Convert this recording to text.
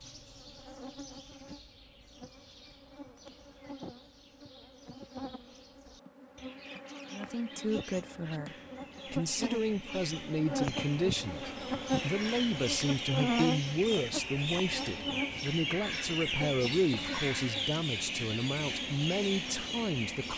Nothing too good for her. Considering present needs and conditions, the neighbour seems to have been worse than wasted. The neglect to repair a roof causes damage to an amount many times the